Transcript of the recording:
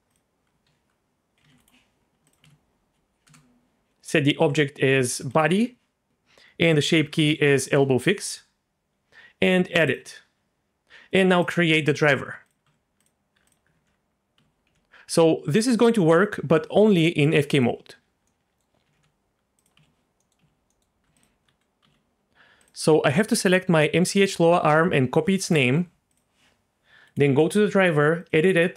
Set the object as body, and the shape key is elbow fix, and edit. And now create the driver. So this is going to work, but only in FK mode. So I have to select my MCH Loa arm and copy its name, then go to the driver, edit it,